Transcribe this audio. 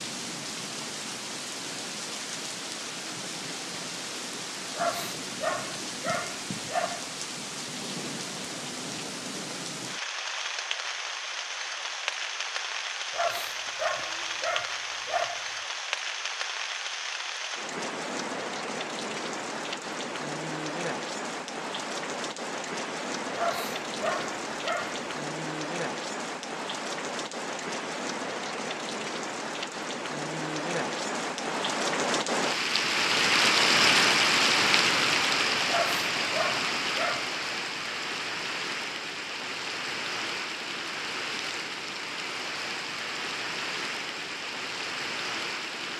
(no speech)